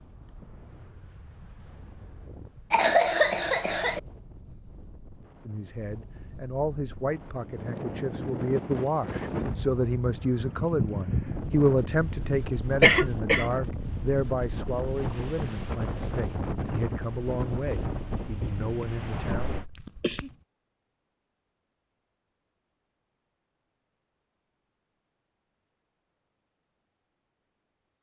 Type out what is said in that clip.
in his head, and all his white pocket handkerchiefs will be at the wash, so that he must use a colored one. He will attempt to take his medicine in the dark, thereby swallowing the liniment by mistake. He had come a long way. He knew no one in the town.